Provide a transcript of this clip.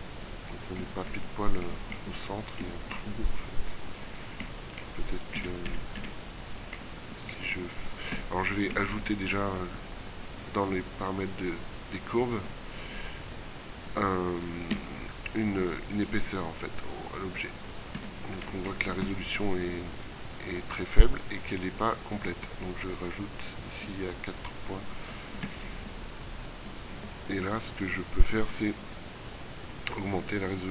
Donc on n'est pas pile poil au centre, il y a un trou en fait. Peut-être que si je... Alors je vais ajouter déjà dans les paramètres des courbes une épaisseur en fait à l'objet. Donc on voit que la résolution est très faible et qu'elle n'est pas complète. Donc je rajoute ici, il y a 4 points. Et là ce que je peux faire c'est augmenter